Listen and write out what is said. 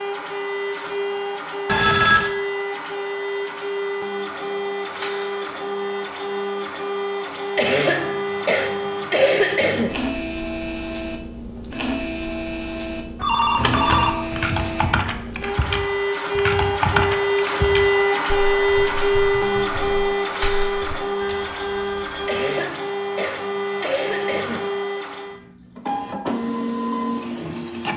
(no speech)